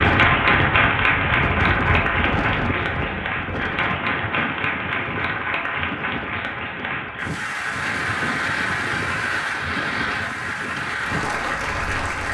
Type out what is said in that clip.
(no speech)